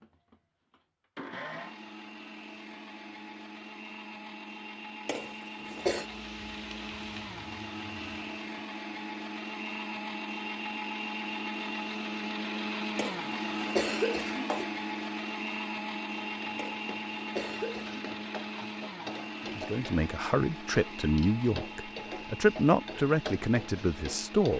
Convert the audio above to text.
Going to make a hurried trip to New York, a trip not directly connected with his store,